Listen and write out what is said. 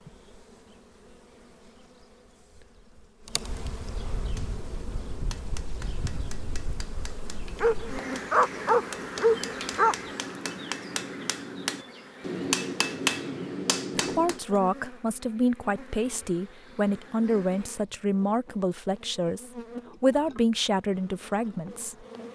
Quartz rock must have been quite pasty when it underwent such remarkable flexures without being shattered into fragments.